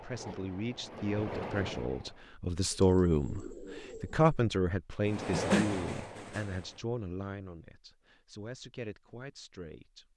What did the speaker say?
presently reached the open threshold of the storeroom. The carpenter had planed this newly and had drawn a line on it, so as to get it quite straight.